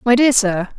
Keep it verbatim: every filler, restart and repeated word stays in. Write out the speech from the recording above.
My dear sir,